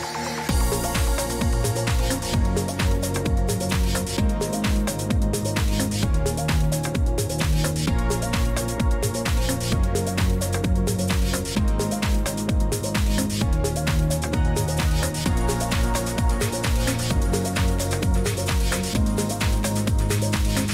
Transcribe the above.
(no speech)